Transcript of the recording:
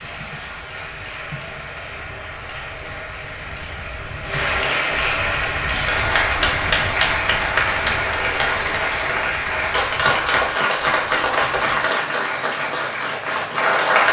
(no speech)